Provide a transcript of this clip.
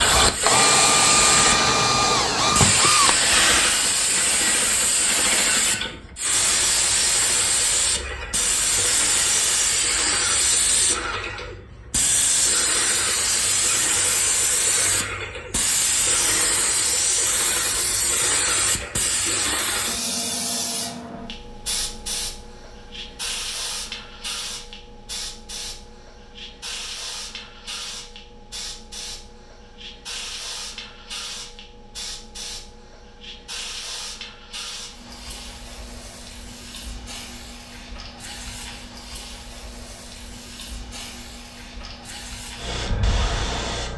(no speech)